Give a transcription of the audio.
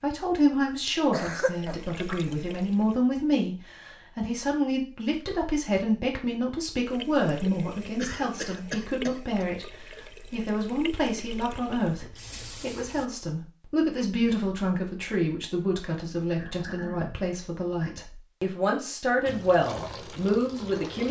I told him I was sure Elspeth did not agree with him any more than with me, and he suddenly lifted up his head and begged me not to speak a word more against Helston. He could not bear it. If there was one place he loved on earth, it was Helston. Look at this beautiful trunk of a tree which the woodcutters have left just in the right place for the light. If once started well, moves with accumulated